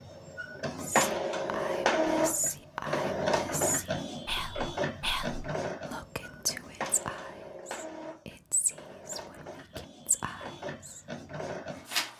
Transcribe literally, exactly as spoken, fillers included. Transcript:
(no speech)